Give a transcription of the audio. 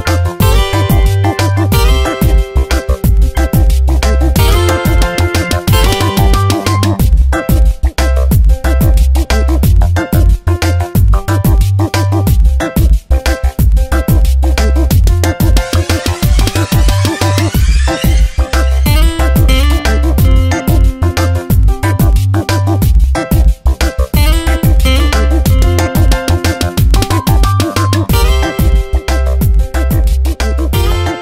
(no speech)